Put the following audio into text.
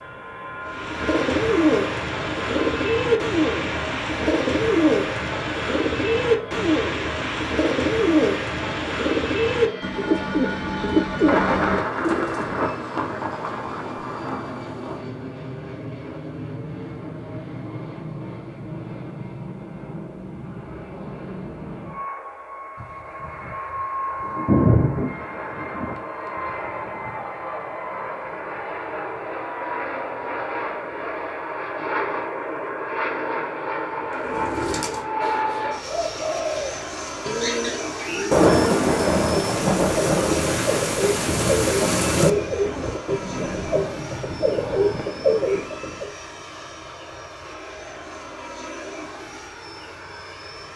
(no speech)